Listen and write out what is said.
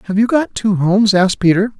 "Have you got 2 homes?" asked Peter.